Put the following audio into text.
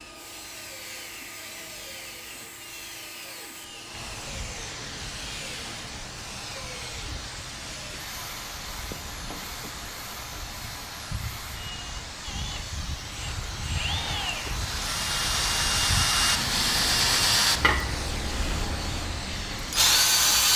(no speech)